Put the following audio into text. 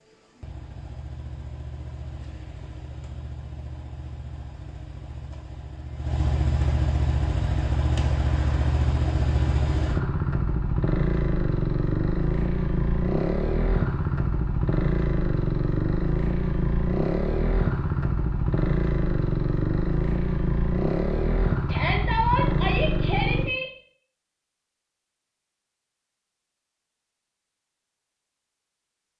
(no speech)